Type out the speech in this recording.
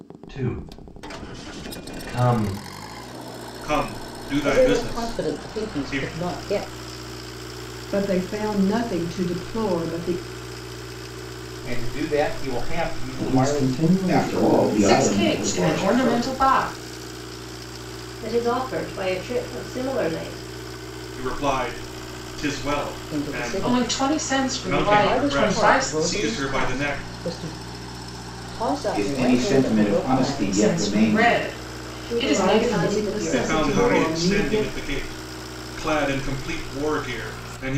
2. Come. Do thy business. Confident Pinkies could not get. But they found nothing to deplore but the... And to do that, you will have to use the wireless. After all, the 6 cakes in an ornamental box. That is offered by a trip of similar length. He replied, "'Tis well." And only 20 cents for the ride. 25 seized her by the neck. If any sentiment of honesty yet remains, it is magnificent. They found Harriet standing at the gate, clad in complete war gear,